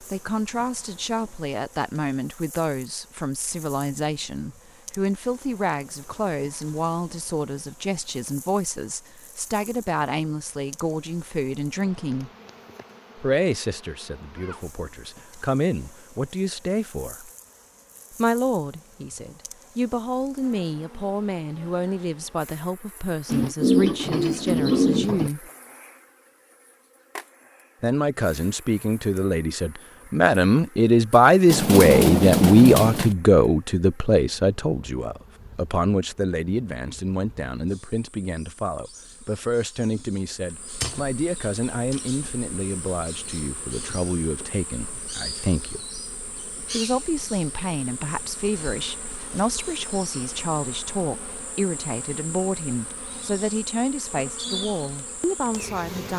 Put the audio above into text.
They contrasted sharply at that moment with those from civilization, who in filthy rags of clothes and wild disorders of gestures and voices staggered about aimlessly, gorging food and drinking. "Pray, sister," said the beautiful portress, "come in. What do you stay for?" "My lord," he said, "you behold in me a poor man who only lives by the help of persons as rich and as generous as you." Then my cousin, speaking to the lady, said, "Madam, it is by this way that we are to go to the place I told you of." Upon which the lady advanced and went down, and the prince began to follow. But first, turning to me, said, "My dear cousin, I am infinitely obliged to you for the trouble you have taken. I thank you." He was obviously in pain and perhaps feverish, and Osterbridge Hawsey's childish talk irritated and bored him, so that he turned his face to the wall. When the Barmecide had done